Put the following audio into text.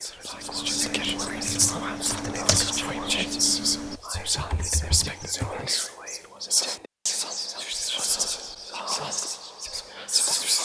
(no speech)